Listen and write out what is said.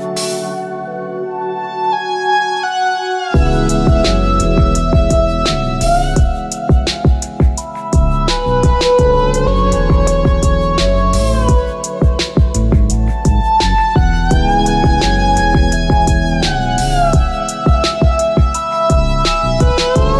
(no speech)